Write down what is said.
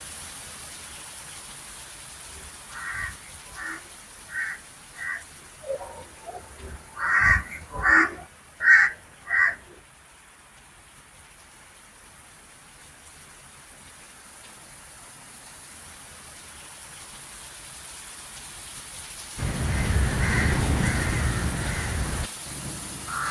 (no speech)